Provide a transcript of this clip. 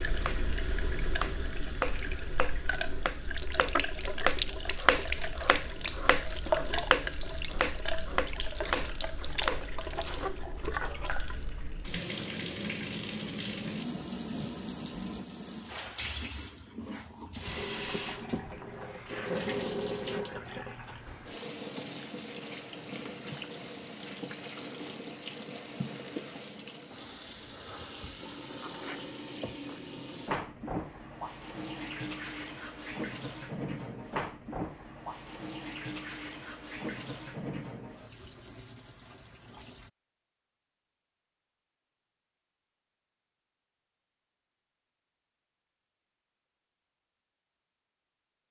(no speech)